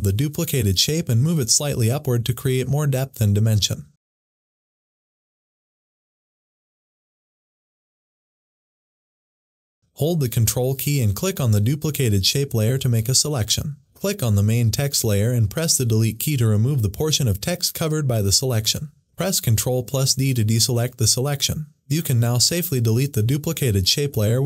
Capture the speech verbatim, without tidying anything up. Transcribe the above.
the duplicated shape and move it slightly upward to create more depth and dimension. Hold the Control key and click on the duplicated shape layer to make a selection. Click on the main text layer and press the Delete key to remove the portion of text covered by the selection. Press Control plus D to deselect the selection. You can now safely delete the duplicated shape layer